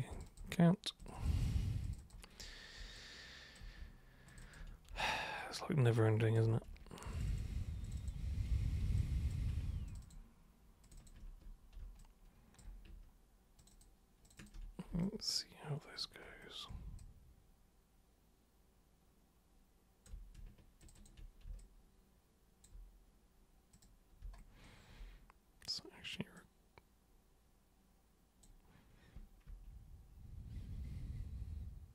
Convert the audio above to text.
count. It's like never ending, isn't it? Let's see how this goes. It's actually